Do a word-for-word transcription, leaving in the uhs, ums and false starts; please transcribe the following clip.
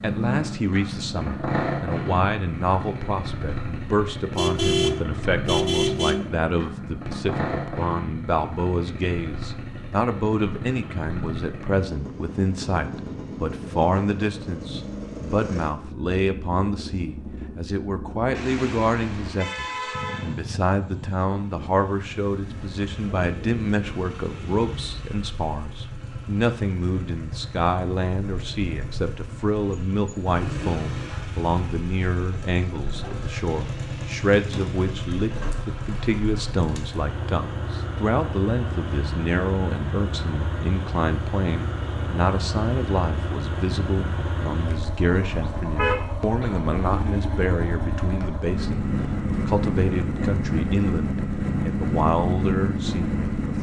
At last he reached the summit, and a wide and novel prospect burst upon him with an effect almost like that of the Pacific upon Balboa's gaze. Not a boat of any kind was at present within sight, but far in the distance, Budmouth lay upon the sea, as it were quietly regarding his efforts, and beside the town the harbor showed its position by a dim meshwork of ropes and spars. Nothing moved in sky, land, or sea except a frill of milk-white foam along the nearer angles of the shore, shreds of which licked the contiguous stones like tongues. Throughout the length of this narrow and irksome inclined plane, not a sign of life was visible on this garish afternoon, forming a monotonous barrier between the basin of cultivated country inland and the wilder scenery.